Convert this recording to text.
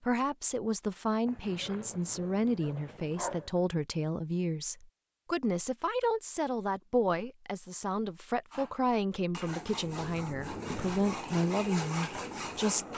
Perhaps it was the fine patience and serenity in her face that told her tale of years. "Goodness, if I don't settle that boy!" as the sound of fretful crying came from the kitchen behind her. "Prevent my loving you. Just